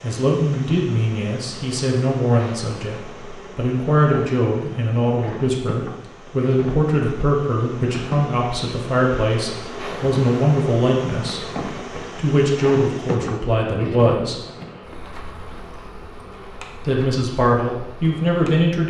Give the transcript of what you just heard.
As Lotan did mean yes, he said no more on the subject, but inquired of Job, in an audible whisper, whether the portrait of Purpur, which hung opposite the fireplace, wasn't a wonderful likeness, to which Job of course replied that it was. Said Mrs. Bartle, "You've never been introduced